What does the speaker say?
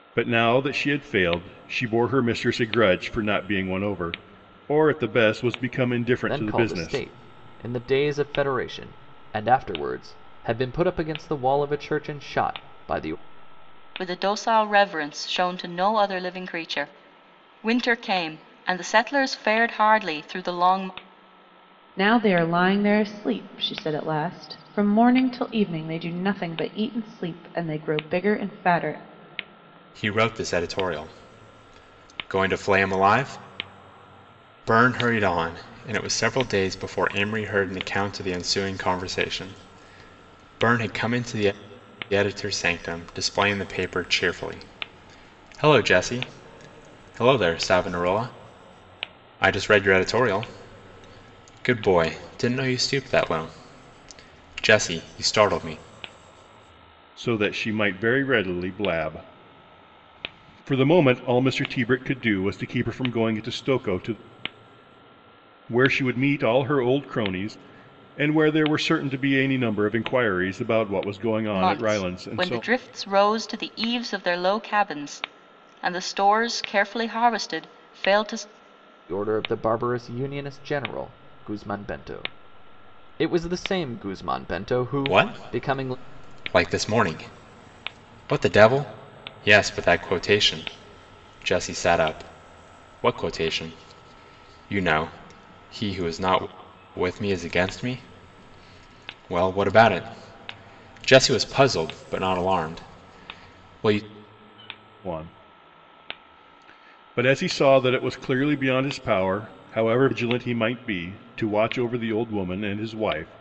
But now that she had failed, she bore her mistress a grudge for not being won over, or at the best was become indifferent to the business. Then called a state, in the days of federation, and afterwards, had been put up against the wall of a church and shot by the... With a docile reverence shown to no other living creature. Winter came, and the settlers fared hardly through the long... Now they are lying there asleep, she said at last. From morning till evening they do nothing but eat and sleep, and they grow bigger and fatter. He wrote this editorial. Going to flay him alive? Byrne hurried on, and it was several days before Amory heard an account of the ensuing conversation. Byrne had come into the editor's sanctum, displaying the paper cheerfully. Hello, Jesse. Hello there, Savonarola. I just read your editorial. Good boy. Didn't know you stooped that low. Jesse, you startled me. So that she might very readily blab. For the moment, all Mr. Tebrick could do was to keep her from going into Stokoe, where she would meet all her old cronies, and where there were certain to be any number of inquiries about what was going on at Rylands. And when the drifts rose to the eaves of their low cabins, and the stores, carefully harvested, failed to... The order of the barbarous Unionist general, Guzman Bento. It was the same Guzman Bento who... What? Becoming... Like this morning. What the devil? Yes, but that quotation. Jesse sat up. What quotation? You know, he who is not with me is against me. Well, what about it? Jesse was puzzled, but not alarmed. Well, you... One. But as he saw that it was clearly beyond his power, however vigilant he might be, to watch over the old woman and his wife,